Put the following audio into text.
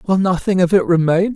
will nothing of it remain?